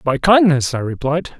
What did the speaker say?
"By kindness," I replied.